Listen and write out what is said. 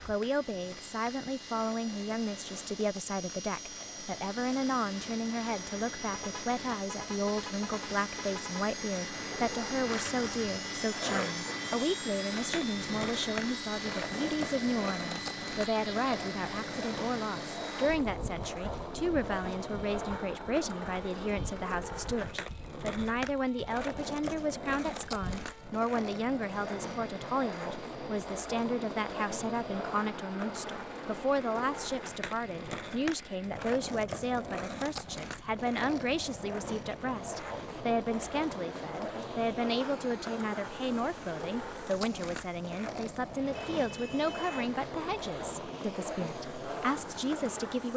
Chloe obeyed, silently following her young mistress to the other side of the deck, but ever and anon turning her head to look back with wet eyes at the old wrinkled black face and white beard that to her were so dear, so charming. A week later Mr. Dinsmore was showing his daughter the beauties of New Orleans, where they had arrived without accident or loss. During that century 2 rebellions were raised in Great Britain by the adherents of the House of Stuart, but neither when the elder Pretender was crowned at Scone, nor when the younger held his court at Holyrood, was the standard of that house set up in Connaught or Munster. Before the last ships departed, news came that those who had sailed by the first ships had been ungraciously received at Brest. They had been scantily fed, they had been able to obtain neither pay nor clothing, though winter was setting in, they slept in the fields with no covering but the hedges, said the Spirit. Ask Jesus to give you